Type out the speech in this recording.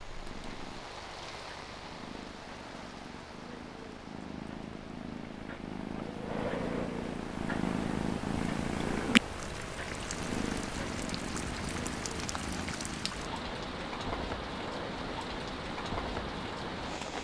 (no speech)